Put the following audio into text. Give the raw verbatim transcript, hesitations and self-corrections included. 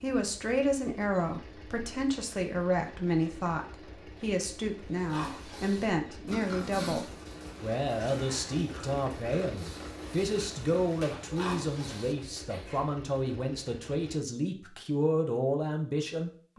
He was straight as an arrow, pretentiously erect, many thought. He is stooped now, and bent nearly double. Where the steep dark vale, fittest goal of treason's race, the promontory whence the traitor's leap cured all ambition?